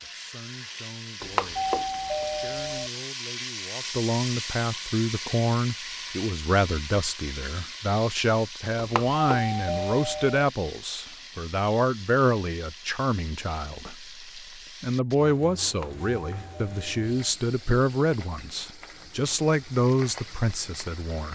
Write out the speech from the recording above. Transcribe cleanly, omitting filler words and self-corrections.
sun shone glorious. Sharon and the old lady walked along the path through the corn. It was rather dusty there. Thou shalt have wine and roasted apples, for thou art verily a charming child. And the boy was so, really. Of the shoes stood a pair of red ones, just like those the princess had worn.